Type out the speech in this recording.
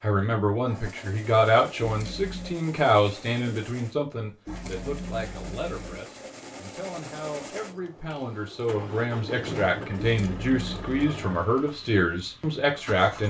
I remember one picture he got out showing 16 cows standing between something that looked like a letterpress and telling how every pound or so of Graham's extract contained the juice squeezed from a herd of steers. Graham's extract